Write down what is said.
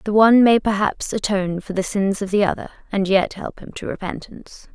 The one may perhaps atone for the sins of the other, and yet help him to repentance.